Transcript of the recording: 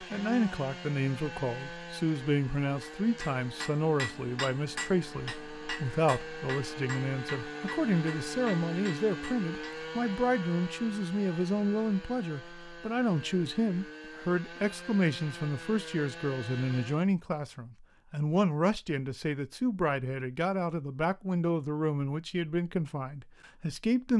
At 9 o'clock the names were called, Sue's being pronounced 3 times sonorously by Miss Traceley, without eliciting an answer. According to the ceremony as there printed, my bridegroom chooses me of his own will and pleasure, but I don't choose him. Heard exclamations from the first-year's girls in an adjoining classroom, and one rushed in to say that Sue Bridehead had got out of the back window of the room in which she had been confined, escaped in